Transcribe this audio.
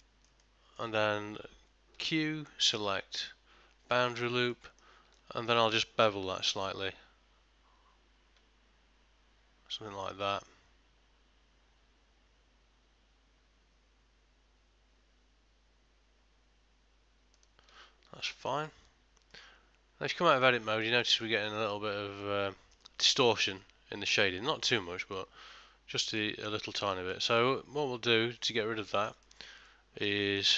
and then Q, select boundary loop, and then I'll just bevel that slightly, something like that. That's fine. Now if you come out of edit mode, you notice we're getting a little bit of distortion in the shading. Not too much, but just a little tiny bit. So what we'll do to get rid of that is